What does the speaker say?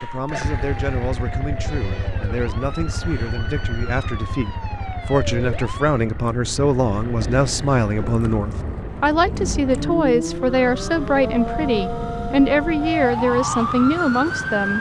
The promises of their generals were coming true, and there is nothing sweeter than victory after defeat. Fortune, after frowning upon her so long, was now smiling upon the north. I like to see the toys, for they are so bright and pretty, and every year there is something new amongst them.